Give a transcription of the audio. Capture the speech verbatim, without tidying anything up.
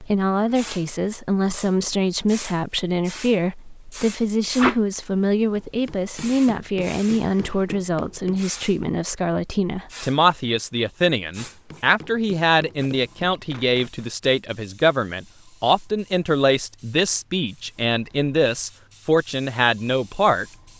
In all other cases, unless some strange mishap should interfere, the physician who is familiar with Apis need not fear any untoward results in his treatment of scarlatina. Timotheus the Athenian, after he had, in the account he gave to the state of his government, often interlaced this speech, and in this fortune had no part,